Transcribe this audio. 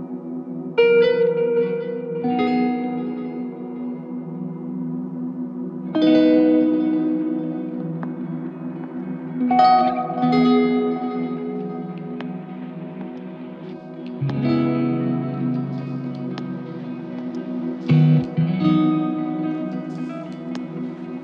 (no speech)